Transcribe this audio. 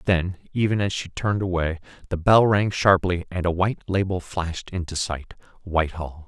Then, even as she turned away, the bell rang sharply and a white label flashed into sight. Whitehall.